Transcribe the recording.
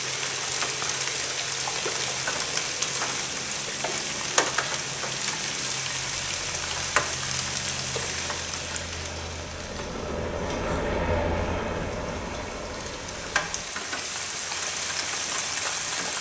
(no speech)